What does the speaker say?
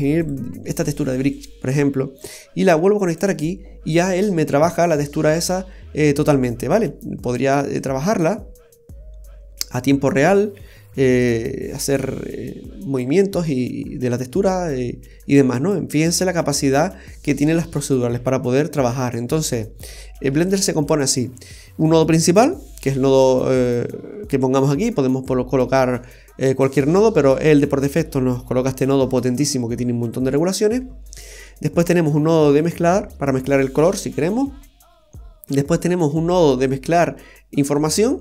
esta textura de brick, por ejemplo, y la vuelvo a conectar aquí y ya él me trabaja la textura esa totalmente, ¿vale? Podría trabajarla a tiempo real, hacer movimientos de la textura y demás, ¿no? Fíjense la capacidad que tienen las procedurales para poder trabajar. Entonces, el Blender se compone así: un nodo principal, que es el nodo que pongamos aquí. Podemos colocar cualquier nodo, pero el de por defecto nos coloca este nodo potentísimo que tiene un montón de regulaciones. Después tenemos un nodo de mezclar, para mezclar el color si queremos. Después tenemos un nodo de mezclar información,